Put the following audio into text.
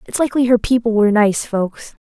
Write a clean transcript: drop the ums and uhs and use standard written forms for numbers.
It's likely her people were nice folks.